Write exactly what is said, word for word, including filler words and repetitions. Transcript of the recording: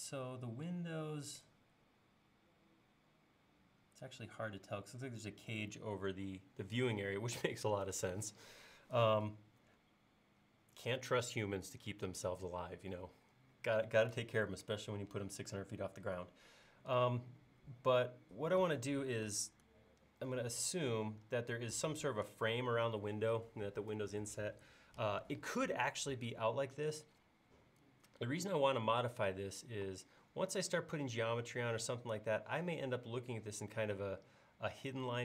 So the windows, it's actually hard to tell because it looks like there's a cage over the, the viewing area, which makes a lot of sense. Um, can't trust humans to keep themselves alive, you know. Got, got to take care of them, especially when you put them six hundred feet off the ground. Um, but what I want to do is, I'm going to assume that there is some sort of a frame around the window and that the window's inset. Uh, it could actually be out like this. The reason I want to modify this is once I start putting geometry on or something like that, I may end up looking at this in kind of a, a hidden line